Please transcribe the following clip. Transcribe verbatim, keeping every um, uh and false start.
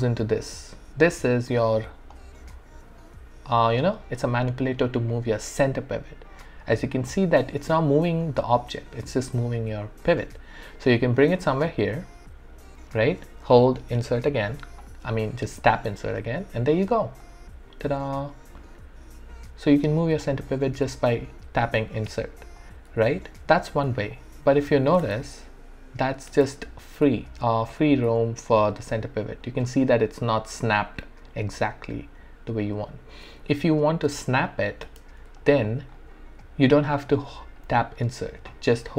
into this. This is your, uh, you know, it's a manipulator to move your center pivot. As you can see that it's not moving the object, it's just moving your pivot. So you can bring it somewhere here, right? Hold insert again. I mean, just tap insert again, and there you go. Ta-da! So you can move your center pivot just by tapping insert, right? That's one way. But if you notice, that's just free, uh, free roam for the center pivot. You can see that it's not snapped exactly the way you want. If you want to snap it, then you don't have to tap insert. Just hold